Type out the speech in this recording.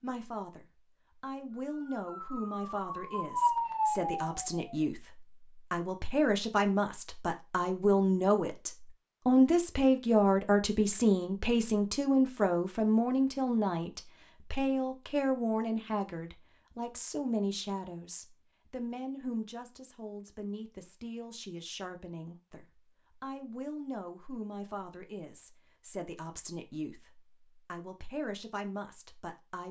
"My father. I will know who my father is," said the obstinate youth. "I will perish if I must, but I will know it." On this paved yard are to be seen, pacing to and fro from morning till night, pale, careworn, and haggard, like so many shadows, the men whom justice holds beneath the steel she is sharpening. "I will know who my father is," said the obstinate youth. "I will perish if I must, but I